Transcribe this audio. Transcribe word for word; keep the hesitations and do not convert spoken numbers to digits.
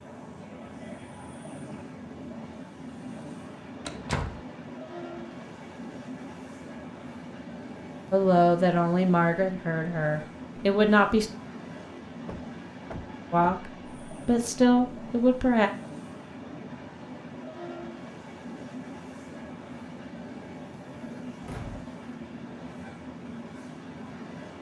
Hello, that only Margaret heard her. It would not be walk, but still, it would perhaps.